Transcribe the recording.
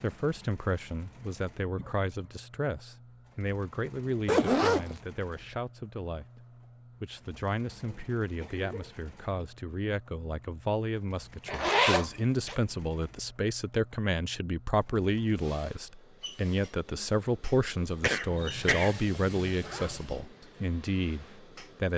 Their first impression was that they were cries of distress, and they were greatly relieved to find that they were shouts of delight, which the dryness and purity of the atmosphere caused to re-echo like a volley of musketry. It was indispensable that the space at their command should be properly utilized, and yet that the several portions of the store should all be readily accessible. Indeed, that